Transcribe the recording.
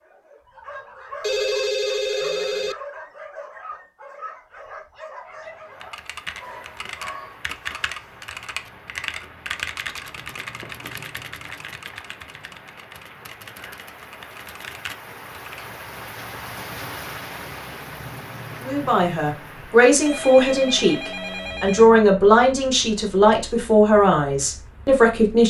Flew by her, grazing forehead and cheek, and drawing a blinding sheet of light before her eyes, of recognition.